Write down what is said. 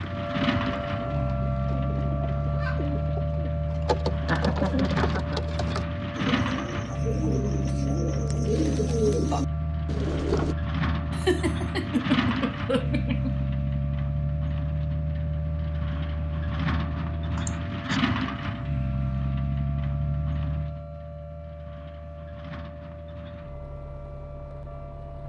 (no speech)